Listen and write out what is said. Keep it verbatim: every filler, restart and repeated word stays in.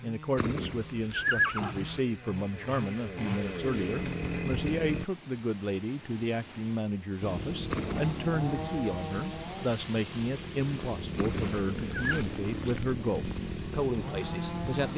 In accordance with the instructions received from Moncharmin a few minutes earlier, Mercier took the good lady to the acting manager's office and turned the key on her, thus making it impossible for her to communicate with her ghost. "Polling places was at the